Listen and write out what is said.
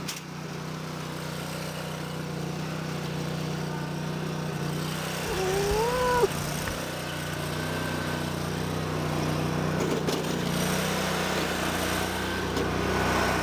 (no speech)